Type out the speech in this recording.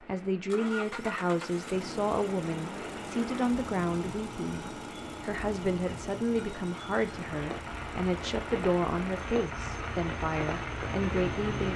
As they drew near to the houses, they saw a woman seated on the ground weeping. Her husband had suddenly become hard to her, and had shut the door on her face. Then fire and greatly they